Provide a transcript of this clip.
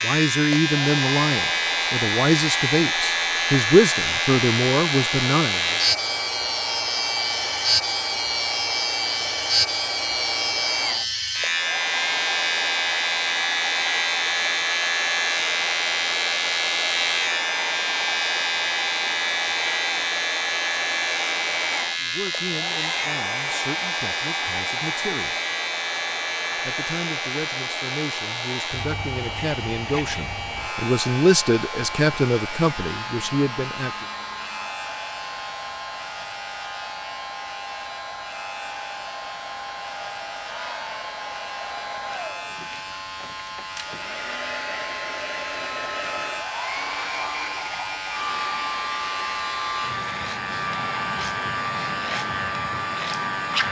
wiser even than the lion, or the wisest of apes. His wisdom, furthermore, was benign. Work in and on certain definite kinds of material. At the time of the regiment's formation, he was conducting an academy in Goshen, and was enlisted as captain of a company which he had been active in.